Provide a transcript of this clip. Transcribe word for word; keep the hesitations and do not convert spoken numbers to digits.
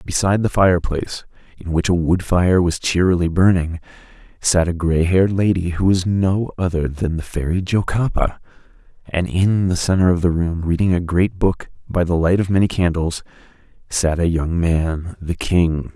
Beside the fireplace, in which a wood fire was cheerily burning, sat a gray-haired lady who was no other than the fairy Jocapa. And in the center of the room, reading a great book by the light of many candles, sat a young man, the king,